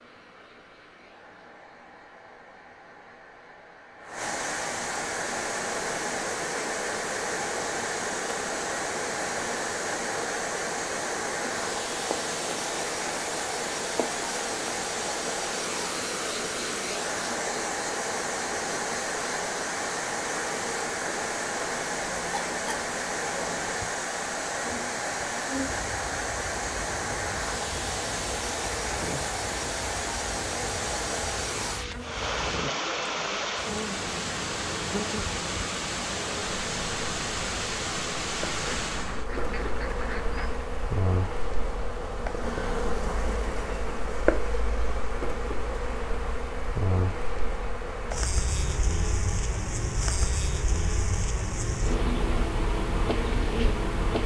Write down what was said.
(no speech)